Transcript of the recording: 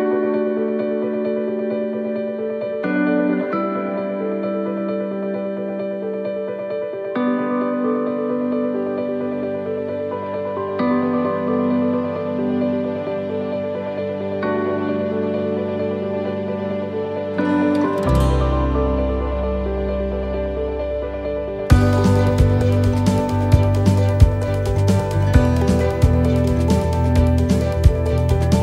(no speech)